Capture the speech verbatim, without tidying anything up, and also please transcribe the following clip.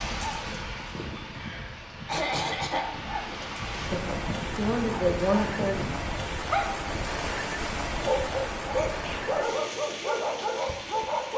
Soon as they want to cook,